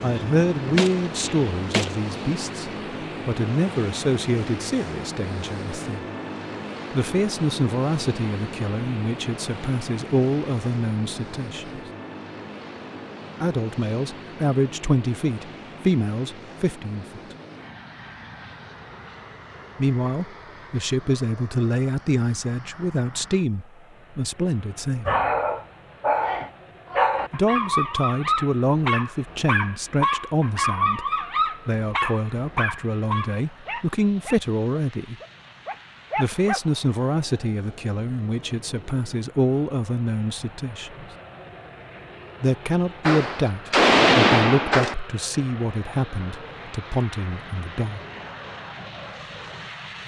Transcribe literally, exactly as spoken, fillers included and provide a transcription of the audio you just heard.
I had heard weird stories of these beasts, but had never associated serious danger with them. The fierceness and voracity of the killer in which it surpasses all other known cetaceans. Adult males average twenty feet, females fifteen feet. Meanwhile, the ship is able to lay at the ice edge without steam, a splendid saving. Dogs are tied to a long length of chain stretched on the sand. They are coiled up after a long day, looking fitter already. The fierceness and voracity of the killer in which it surpasses all other known cetaceans. There cannot be a doubt that they looked up to see what had happened to Ponting and the dog.